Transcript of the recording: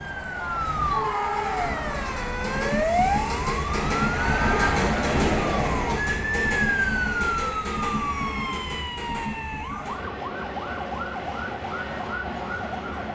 (no speech)